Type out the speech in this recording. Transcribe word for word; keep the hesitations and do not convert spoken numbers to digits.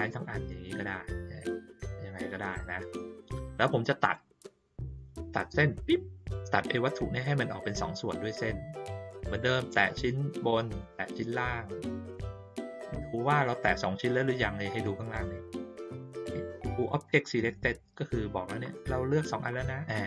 ทั้งอันอย่างนี้ก็ได้ยังไงก็ได้นะแล้วผมจะตัดตัดเส้นปิ๊บตัดไอ้วัตถุนี้ให้มันออกเป็นสองส่วนด้วยเส้นเหมือนเดิมแตะชิ้นบนแตะชิ้นล่างดูว่าเราแตะสองชิ้นแล้วหรือยังเลยให้ดูข้างล่างนี่ดู object selected ก็คือบอกแล้วเนี่ยเราเลือกสองอันแล้วนะอ่า